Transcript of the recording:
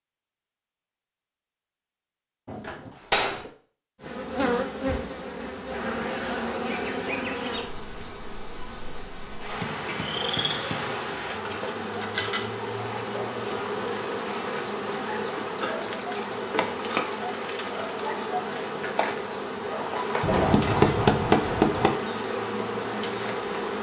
(no speech)